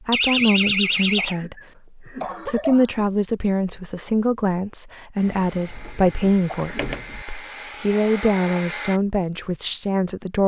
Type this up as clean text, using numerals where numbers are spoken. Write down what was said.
At that moment he turned his head, took in the traveller's appearance with a single glance, and added, "by paying for it." He lay down on a stone bench which stands at the doorway